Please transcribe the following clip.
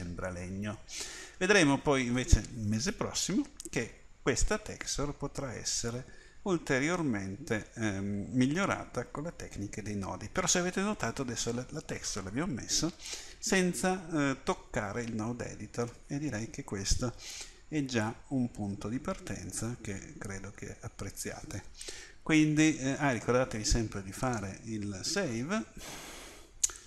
sembra legno. Vedremo poi invece il mese prossimo che questa texture potrà essere ulteriormente migliorata con le tecniche dei nodi. Però se avete notato adesso la texture l'abbiamo messo senza toccare il node editor, e direi che questo è già un punto di partenza che credo che apprezziate. Quindi ricordatevi sempre di fare il save